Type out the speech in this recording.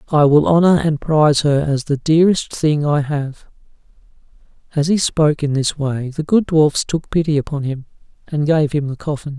I will honour and prize her as the dearest thing I have." As he spoke in this way, the good dwarfs took pity upon him, and gave him the coffin.